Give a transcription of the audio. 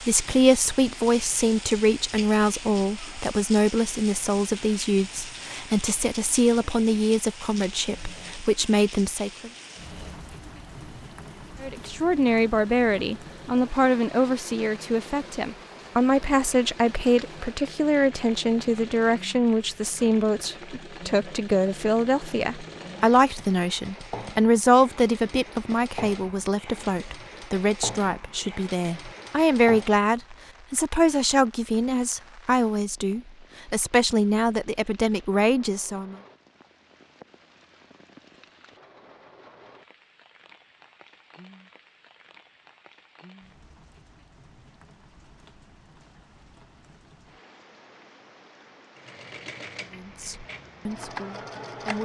This clear, sweet voice seemed to reach and rouse all that was noblest in the souls of these youths, and to set a seal upon the years of comradeship which made them sacred. Extraordinary barbarity on the part of an overseer to affect him. On my passage I paid particular attention to the direction which the steamboats took to go to Philadelphia. I liked the notion, and resolved that if a bit of my cable was left afloat, the red stripe should be there. I am very glad, and suppose I shall give in, as I always do, especially now that the epidemic rages so much.